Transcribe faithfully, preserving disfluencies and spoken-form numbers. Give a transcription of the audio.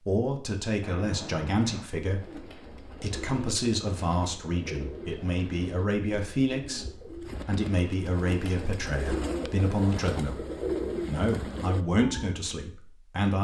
Or, to take a less gigantic figure, it compasses a vast region. It may be Arabia Felix, and it may be Arabia Petrea. Been upon the treadmill. No, I won't go to sleep, and I